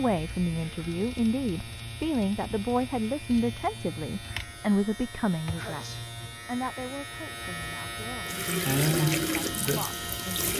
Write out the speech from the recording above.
away from the interview, indeed, feeling that the boy had listened attentively and with a becoming regret, and that there was hope for him after all.